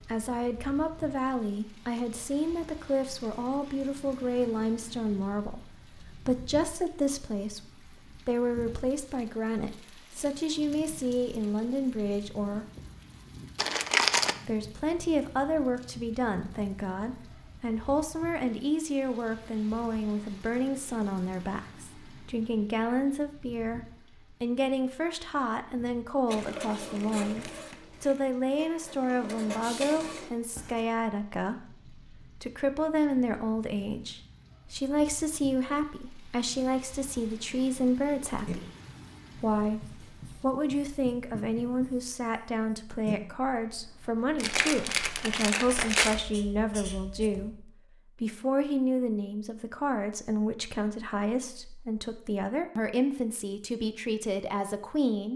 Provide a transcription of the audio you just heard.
As I had come up the valley, I had seen that the cliffs were all beautiful gray limestone marble, but just at this place, they were replaced by granite, such as you may see in London Bridge or... There's plenty of other work to be done, thank God, and wholesomer and easier work than mowing with a burning sun on their backs, drinking gallons of beer, and getting first hot and then cold across the loins, till they lay in a store of lumbago and sciatica to cripple them in their old age. She likes to see you happy, as she likes to see the trees and birds happy. Why, what would you think of anyone who sat down to play at cards, for money too, which I hope and trust you never will do, before he knew the names of the cards and which counted highest and took the other? Her infancy to be treated as a queen,